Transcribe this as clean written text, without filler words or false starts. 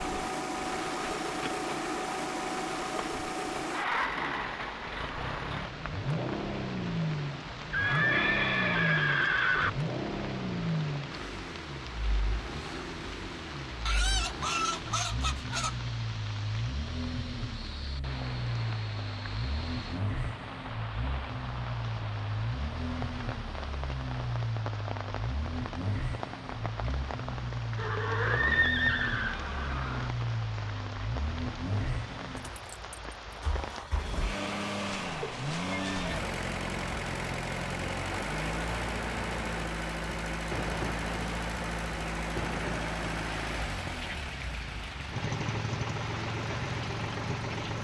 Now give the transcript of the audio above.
(no speech)